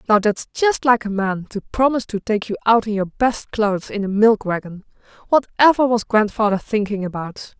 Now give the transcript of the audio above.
Now that's just like a man to promise to take you out in your best clothes in a milk wagon. Whatever was grandfather thinking about?